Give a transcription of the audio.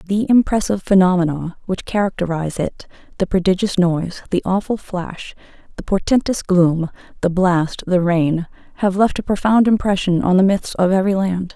The impressive phenomena which characterize it, the prodigious noise, the awful flash, the portentous gloom, the blast, the rain, have left a profound impression on the myths of every land.